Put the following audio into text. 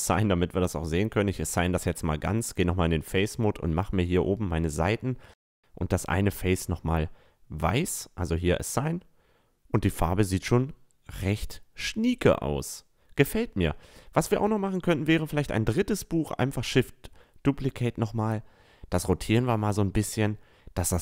Assign, damit wir das auch sehen können. Ich assign das jetzt mal ganz, gehe nochmal in den Face-Mode und mache mir hier oben meine Seiten und das eine Face nochmal weiß, also hier Assign. Und die Farbe sieht schon recht schnieke aus. Gefällt mir. Was wir auch noch machen könnten, wäre vielleicht ein drittes Buch, einfach Shift Duplicate nochmal. Das rotieren wir mal so ein bisschen, dass das